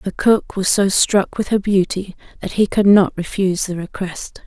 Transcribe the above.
The cook was so struck with her beauty that he could not refuse the request.